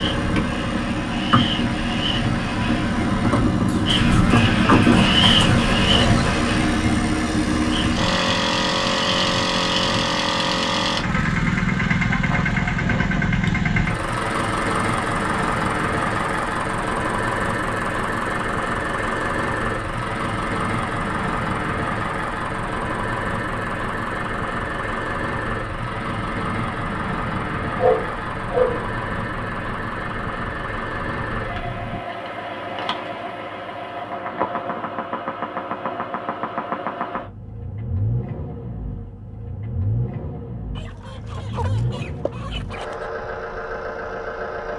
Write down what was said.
(no speech)